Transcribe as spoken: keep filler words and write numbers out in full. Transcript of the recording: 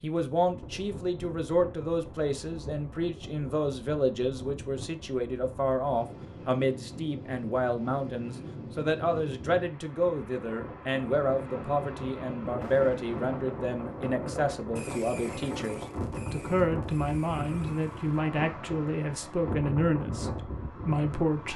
He was wont chiefly to resort to those places and preach in those villages which were situated afar off, amid steep and wild mountains, so that others dreaded to go thither, and whereof the poverty and barbarity rendered them inaccessible to other teachers. It occurred to my mind that you might actually have spoken in earnest, my poor